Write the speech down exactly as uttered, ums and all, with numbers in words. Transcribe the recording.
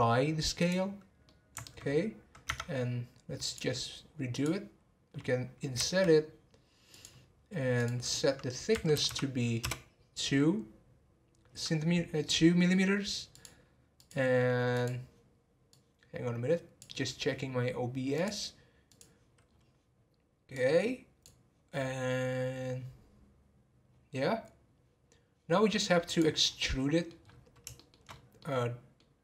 by the scale. Okay, and let's just redo it. We can inset it and set the thickness to be two centimeter, uh, two millimeters. And hang on a minute, just checking my O B S. Okay, and yeah, now we just have to extrude it uh,